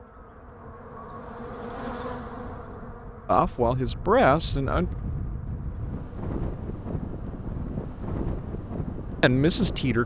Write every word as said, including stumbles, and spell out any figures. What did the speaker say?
Off while his breast and un and Missus Teeter